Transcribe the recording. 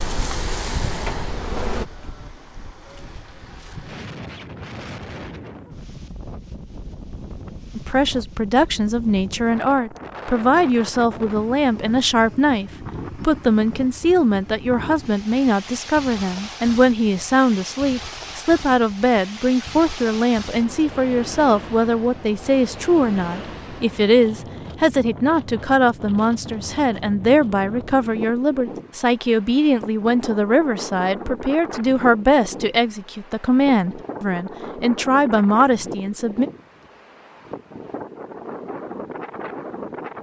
Precious productions of nature and art. Provide yourself with a lamp and a sharp knife. Put them in concealment that your husband may not discover them. And when he is sound asleep, slip out of bed, bring forth your lamp, and see for yourself whether what they say is true or not. If it is, hesitate not to cut off the monster's head and thereby recover your liberty." Psyche obediently went to the riverside, prepared to do her best to execute the command, and try by modesty and submission.